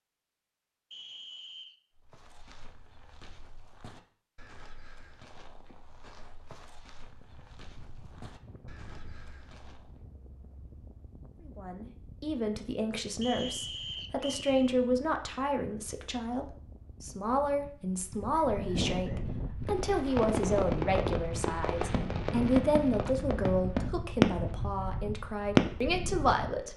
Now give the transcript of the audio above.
Everyone, even to the anxious nurse, that the stranger was not tiring the sick child. Smaller and smaller he shrank, until he was his own regular size, and then the little girl took him by the paw and cried, "Bring it to Violet.